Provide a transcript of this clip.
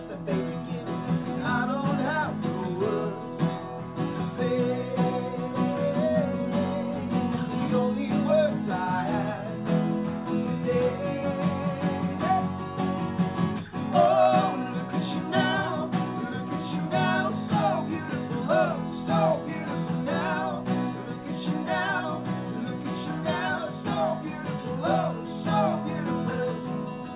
(no speech)